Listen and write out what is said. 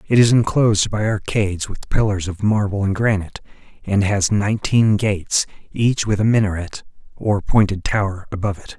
It is enclosed by arcades with pillars of marble and granite, and has 19 gates, each with a minaret or pointed tower above it.